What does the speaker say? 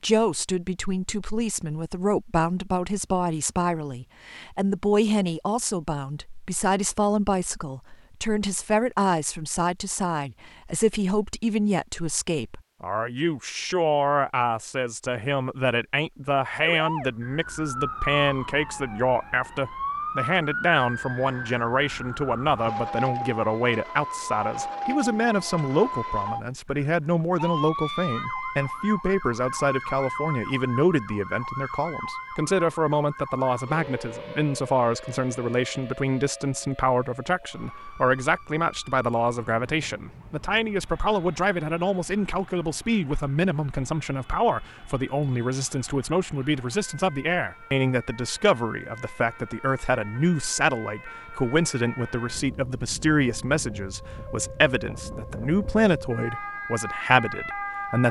Joe stood between two policemen with a rope bound about his body spirally, and the boy Henny, also bound, beside his fallen bicycle, turned his ferret eyes from side to side, as if he hoped even yet to escape. "Are you sure," I says to him, "that it ain't the hand that mixes the pancakes that you're after? They hand it down from one generation to another, but they don't give it away to outsiders." He was a man of some local prominence, but he had no more than a local fame, and few papers outside of California even noted the event in their columns. Consider for a moment that the laws of magnetism, insofar as concerns the relation between distance and power of attraction, are exactly matched by the laws of gravitation. The tiniest propeller would drive it at an almost incalculable speed with a minimum consumption of power, for the only resistance to its motion would be the resistance of the air. Meaning that the discovery of the fact that the Earth had a new satellite, coincident with the receipt of the mysterious messages, was evidence that the new planetoid was inhabited, and that